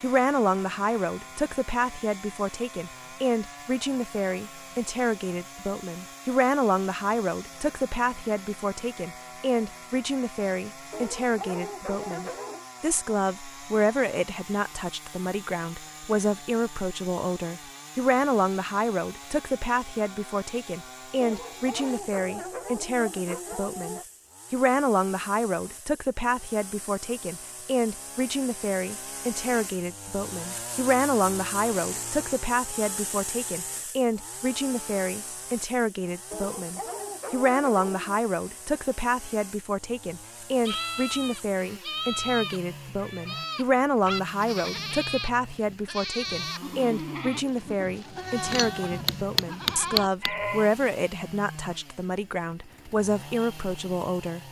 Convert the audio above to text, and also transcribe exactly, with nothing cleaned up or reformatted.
He ran along the high road, took the path he had before taken, and, reaching the ferry, interrogated the boatman. He ran along the high road, took the path he had before taken, and, reaching the ferry, interrogated the boatman. This glove, wherever it had not touched the muddy ground, was of irreproachable odor. He ran along the high road, took the path he had before taken, and, reaching the ferry, interrogated the boatman. He ran along the high road, took the path he had before taken, and, reaching the ferry, interrogated the boatman. He ran along the high road, took the path he had before taken, and, reaching the ferry, interrogated the boatman. He ran along the high road, took the path he had before taken, and, reaching the ferry, interrogated the boatman. He ran along the high road, took the path he had before taken, and, reaching the ferry, interrogated the boatman. This glove, wherever it had not touched the muddy ground, was of irreproachable odor.